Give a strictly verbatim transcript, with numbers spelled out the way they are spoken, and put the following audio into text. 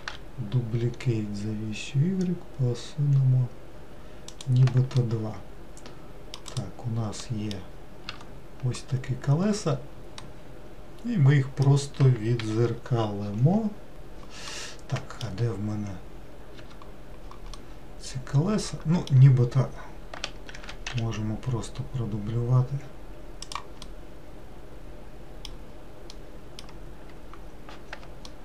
Duplicate за вещью Y по осинному нібито два. Так, у нас є ось такі колеса. І ми їх просто відзеркалимо. Так, а де в мене ці колеса? Ну, нібито можемо просто продублювати.